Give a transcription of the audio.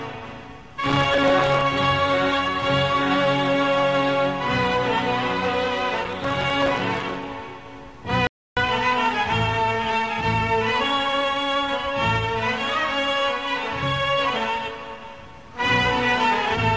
(no speech)